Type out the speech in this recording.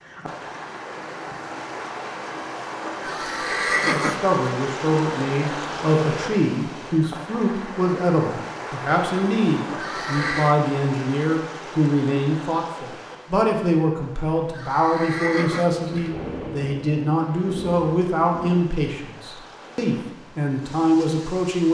Discovery was shown made of a tree whose fruit was edible. Perhaps indeed, replied the engineer, who remained thoughtful. But if they were compelled to bow before necessity, they did not do so without impatience. And time was approaching